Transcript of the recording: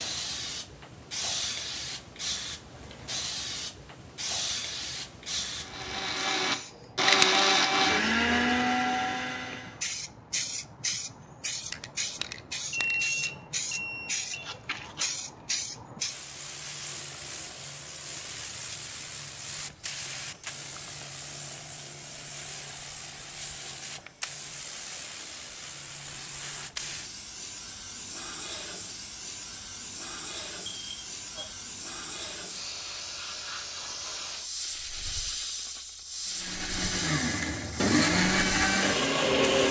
(no speech)